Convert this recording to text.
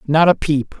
Not a peep.